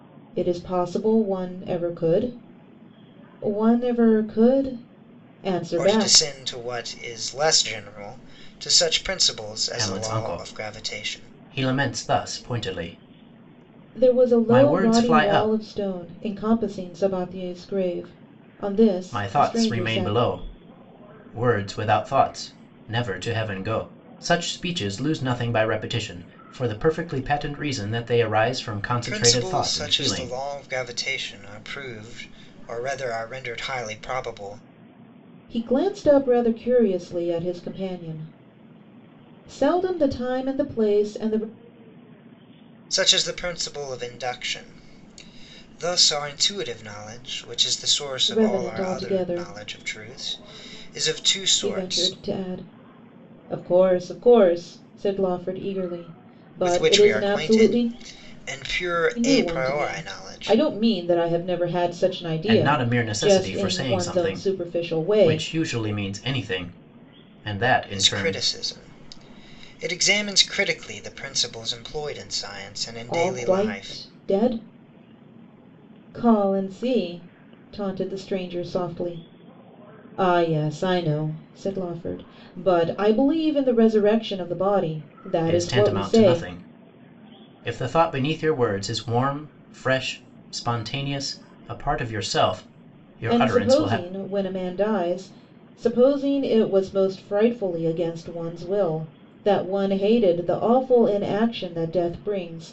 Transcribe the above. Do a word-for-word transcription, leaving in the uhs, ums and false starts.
'It is possible one ever could?' 'One ever could?' Answer back. Or descend to what is less general, to such principles as Hamlet's the law uncle. Of gravitation. He laments thus pointedly: There was a low rotting wall up. Of stone encompassing Sabathier's grave. On this my thoughts remain below. Words without thoughts never to heaven go. Such speeches lose nothing by repetition, for the perfectly patent reason that they arise from concentrated thought and feeling. Principles such as the law of gravitation are proved, or rather are rendered highly probable. He glanced up rather curiously at his companion. Seldom the time and the place and the... Such as the principle of induction. Thus our intuitive knowledge, which is the source of all our other knowledge of truths, is of two sorts. He ventured to add. Of course, of course, said Lawford eagerly. But with which it we is are acquainted, and pure a priori knowledge. I don't mean that I have never had such an idea. And not a mere necessity for saying something, superficial way, which usually means anything, and that in turn... criticism. It examines critically the principles employed in science and in all daily quite life. Dead? Call and see, taunted the stranger softly. Ah, yes, I know, said Lawford, but I believe in the resurrection of the body. That is, is tantamount to nothing. If the thought beneath your words is warm, fresh, spontaneous, a part of yourself, your and utterance will have... And when a man dies, supposing it was most frightfully against one's will, that one hated the awful inaction that death brings,